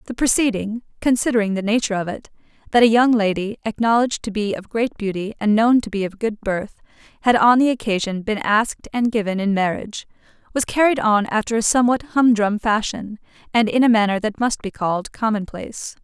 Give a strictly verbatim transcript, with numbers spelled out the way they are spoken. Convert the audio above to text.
The proceeding, considering the nature of it, that a young lady, acknowledged to be of great beauty and known to be of good birth, had on the occasion been asked and given in marriage, was carried on after a somewhat humdrum fashion, and in a manner that must be called commonplace.